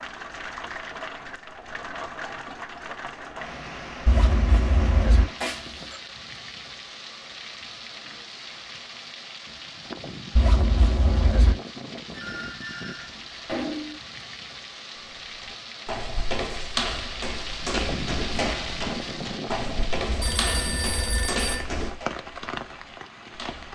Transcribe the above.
(no speech)